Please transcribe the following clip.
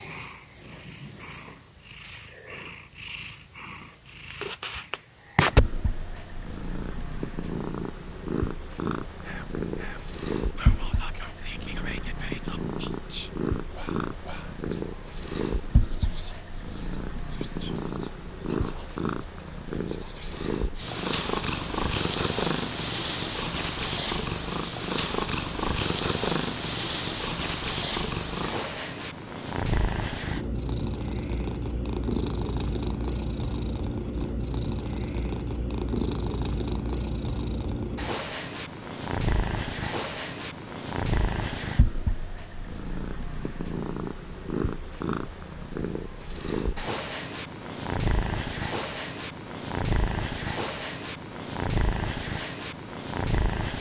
(no speech)